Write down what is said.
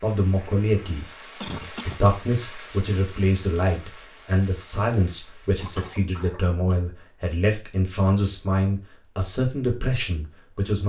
of the Mokoniati, the darkness which had replaced the light, and the silence which had succeeded the turmoil, had left in Franz's mind a certain depression which was